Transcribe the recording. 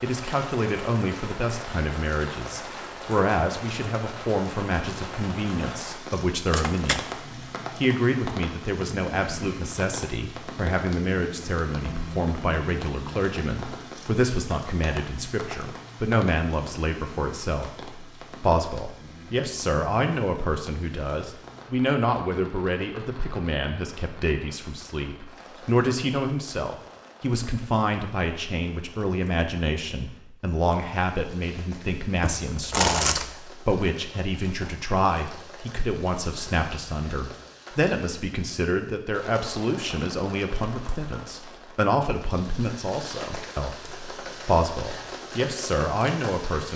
It is calculated only for the best kind of marriages, whereas we should have a form for matches of convenience, of which there are many. He agreed with me that there was no absolute necessity for having the marriage ceremony performed by a regular clergyman, for this was not commanded in Scripture, but no man loves labor for itself. Boswell. Yes, sir, I know a person who does. We know not whether Baretti or the pickle man has kept Davies from sleep, nor does he know himself. He was confined by a chain which early imagination and long habit made him think massy and strong, but which, had he ventured to try, he could at once have snapped asunder. Then it must be considered that their absolution is only upon repentance, and often upon penance also. Boswell. Yes, sir, I know a person